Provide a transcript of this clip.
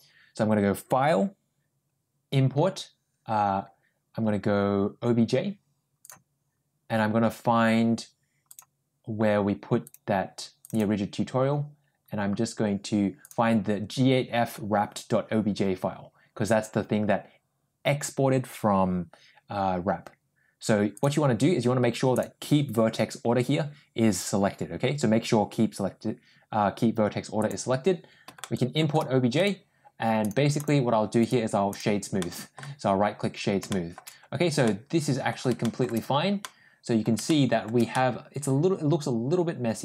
So I'm going to go File, Import, I'm going to go OBJ, and I'm going to find where we put that NeoRigid tutorial, and I'm just going to find the g8f wrapped.obj file, because that's the thing that exported from wrap. So what you want to do is you want to make sure that keep vertex order here is selected, okay? So make sure keep vertex order is selected. We can import OBJ, and basically what I'll do here is I'll shade smooth. So I'll right click shade smooth. Okay, so this is actually completely fine. So you can see that we have, it looks a little bit messy.